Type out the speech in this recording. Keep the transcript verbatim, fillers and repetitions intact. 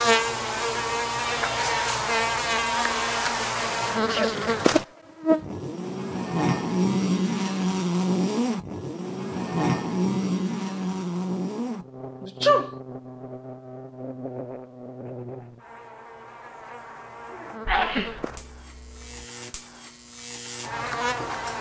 (no speech)